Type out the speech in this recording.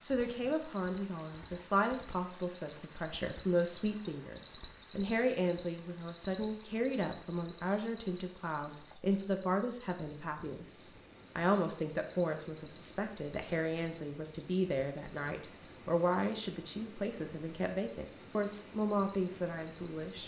So there came upon his arm the slightest possible sense of pressure from those sweet fingers, and Harry Annesley was on a sudden carried up among azure-tinted clouds into the farthest heaven of happiness. I almost think that Florence must have suspected that Harry Annesley was to be there that night, or why should the 2 places have been kept vacant? Of course, Mamma thinks that I am foolish,